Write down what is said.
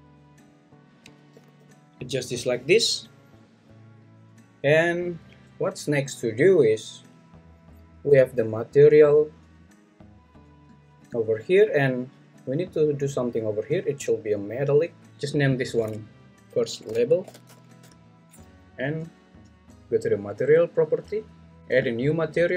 Adjust this like this. And what's next to do is we have the material over here, and we need to do something over here. It should be a metallic. Just name this one first label and go to the material property, add a new material.